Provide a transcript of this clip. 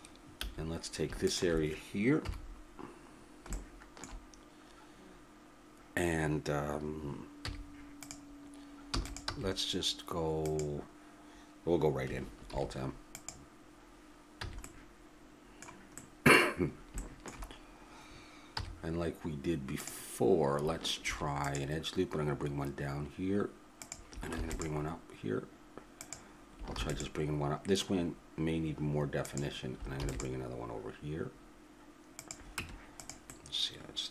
And let's take this area here and let's just go, we'll go right in, Alt-M. And like we did before, let's try an edge loop, but I'm going to bring one down here, and I'm going to bring one up here. I'll try just bringing one up. This one may need more definition, and I'm going to bring another one over here. Let's see, let's